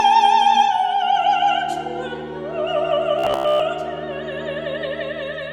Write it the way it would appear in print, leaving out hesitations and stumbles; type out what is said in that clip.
(no speech)